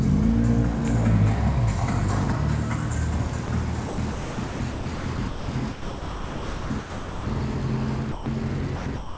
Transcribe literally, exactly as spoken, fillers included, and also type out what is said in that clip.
(no speech)